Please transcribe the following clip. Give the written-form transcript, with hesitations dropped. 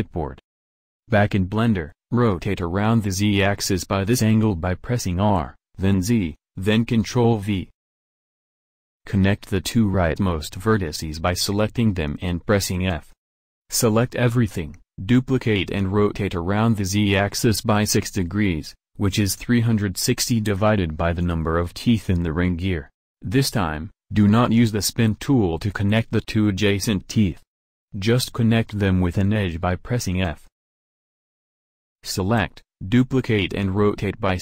board. Back in Blender, rotate around the Z-axis by this angle by pressing R, then Z, then Ctrl V. Connect the two rightmost vertices by selecting them and pressing F. Select everything, duplicate and rotate around the Z-axis by 6 degrees, which is 360 divided by the number of teeth in the ring gear. This time, do not use the spin tool to connect the two adjacent teeth. Just connect them with an edge by pressing F. Select, duplicate and rotate by